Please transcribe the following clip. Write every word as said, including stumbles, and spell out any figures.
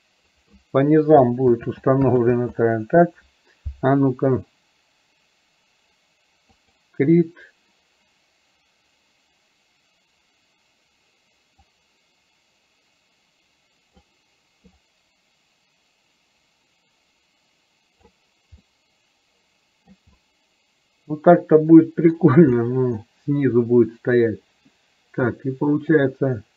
По низам будет установлено так. А ну-ка. Крит. Вот так-то будет прикольно, но снизу будет стоять. Так, и получается